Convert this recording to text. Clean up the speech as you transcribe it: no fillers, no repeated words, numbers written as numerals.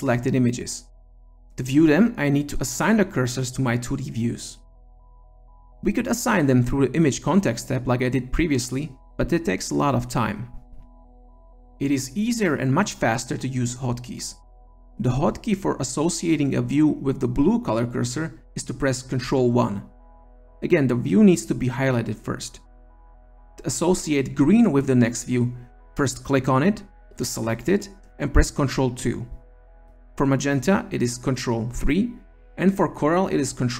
selected images. To view them, I need to assign the cursors to my 2D views. We could assign them through the Image Context tab like I did previously, but it takes a lot of time. It is easier and much faster to use hotkeys. The hotkey for associating a view with the blue color cursor is to press Ctrl 1. Again, the view needs to be highlighted first. To associate green with the next view, first click on it, to select it, and press Ctrl 2. For magenta, it is Ctrl 3, and for coral, it is Ctrl